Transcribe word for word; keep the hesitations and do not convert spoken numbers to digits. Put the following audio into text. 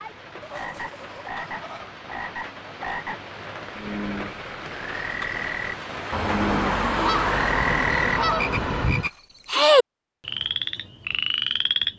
Hey!